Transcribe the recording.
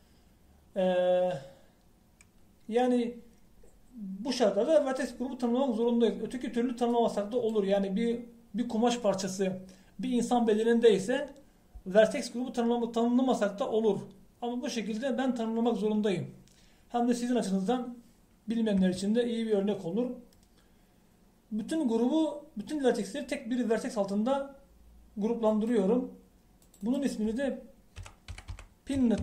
Yani bu şartlarda vertex grubu tanımlamak zorundayız. Öteki türlü tanımlamasak da olur. Yani bir kumaş parçası bir insan bedenindeyse vertex grubu tanımlamasak da olur. Ama bu şekilde ben tanımlamak zorundayım. Hem de sizin açınızdan bilmeyenler için de iyi bir örnek olur. Bütün vertexleri tek bir vertex altında gruplandırıyorum. Bunun ismini de pinlet